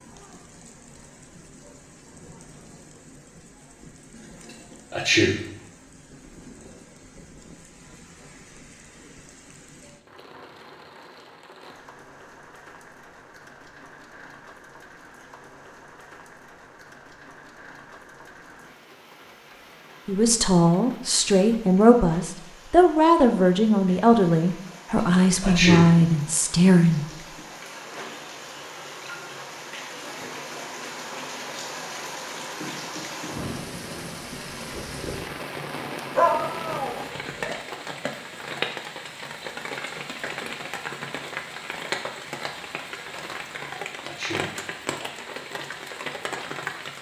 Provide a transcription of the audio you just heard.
Açık. He was tall, straight, and robust, though rather verging on the elderly. Her eyes were wide and staring.